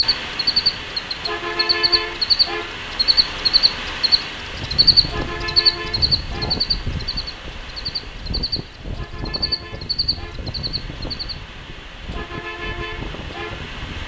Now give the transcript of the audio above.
(no speech)